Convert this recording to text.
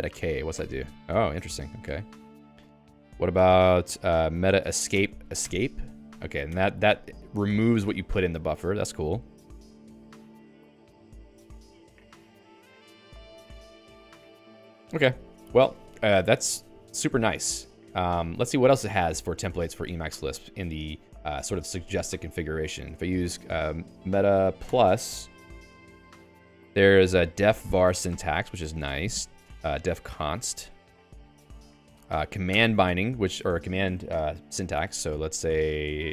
Meta K, what's that do? Oh, interesting. Okay. What about meta escape? Escape? Okay, and that removes what you put in the buffer. That's cool. Okay, well, that's super nice. Let's see what else it has for templates for Emacs Lisp in the sort of suggested configuration. If I use meta plus, there's a def var syntax, which is nice. Def const. Command binding, or command syntax. So let's say